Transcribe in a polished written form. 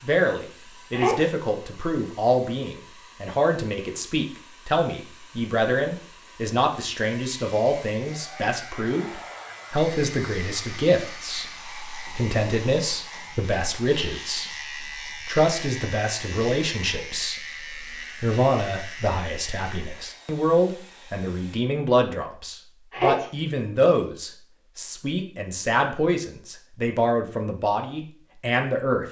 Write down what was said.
Verily, it is difficult to prove all being, and hard to make it speak. Tell me, ye brethren, is not the strangest of all things best proved? Health is the greatest of gifts, contentedness the best riches, trust is the best of relationships, nirvana the highest happiness. The world and the redeeming blood drops, but even those, sweet and sad poisons, they borrowed from the body and the earth.